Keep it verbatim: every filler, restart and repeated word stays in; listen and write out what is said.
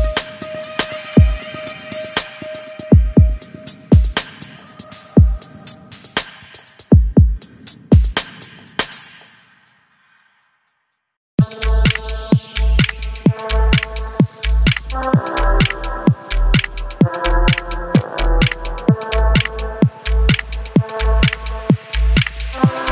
(no speech)